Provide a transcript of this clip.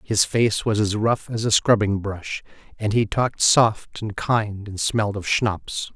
His face was as rough as a scrubbing brush, and he talked soft and kind and smelled of schnapps.